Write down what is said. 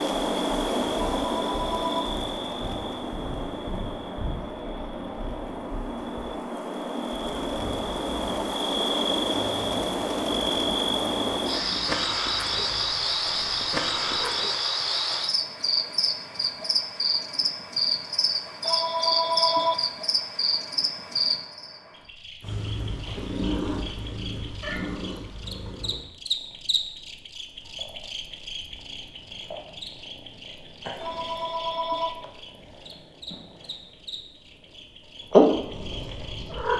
Oh.